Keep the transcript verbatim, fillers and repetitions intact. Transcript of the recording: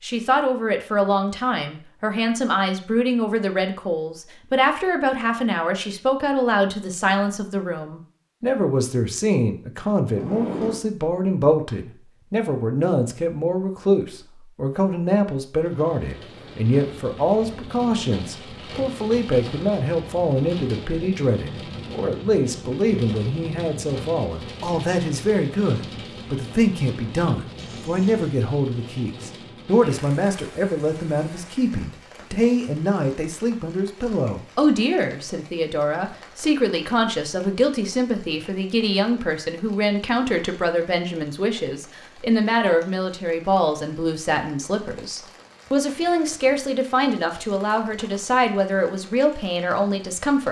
She thought over it for a long time, her handsome eyes brooding over the red coals, but after about half an hour she spoke out aloud to the silence of the room. Never was there seen a convent more closely barred and bolted. Never were nuns kept more recluse, or golden apples better guarded. And yet, for all his precautions, poor Felipe could not help falling into the pit he dreaded, or at least believing that he had so fallen. All that is very good, but the thing can't be done, for I never get hold of the keys, nor does my master ever let them out of his keeping. Day and night they sleep under his pillow. Oh dear, said Theodora, secretly conscious of a guilty sympathy for the giddy young person who ran counter to Brother Benjamin's wishes in the matter of military balls and blue satin slippers. It was a feeling scarcely defined enough to allow her to decide whether it was real pain or only discomfort.